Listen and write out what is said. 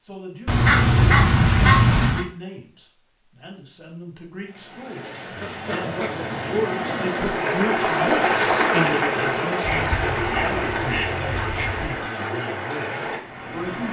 So the Jews Greek names and to send them to Greek schools. And words they put Greek books into the